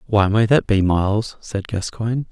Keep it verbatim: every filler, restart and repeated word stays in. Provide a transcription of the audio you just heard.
"Why may that be, Miles?" said Gascoyne.